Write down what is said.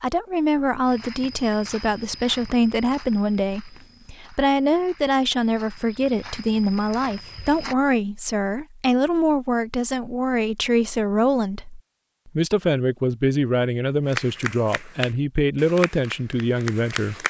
I don't remember all of the details about the special thing that happened one day, but I know that I shall never forget it to the end of my life. Don't worry, sir. A little more work doesn't worry Teresa Rowland." Mr. Fenwick was busy writing another message to drop, and he paid little attention to the young inventor.